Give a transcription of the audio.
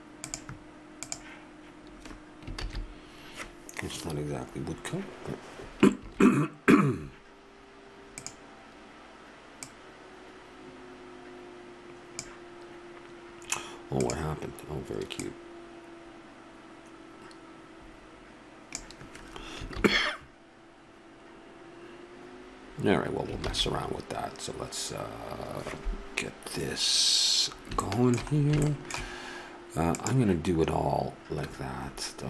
It's not exactly wood cut, but oh, what happened? Oh, very cute. All right, well, we'll mess around with that. So let's get this going here. I'm going to do it all like that, though.